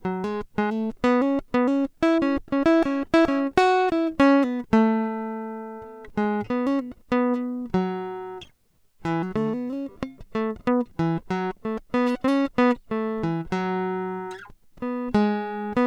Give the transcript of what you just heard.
(no speech)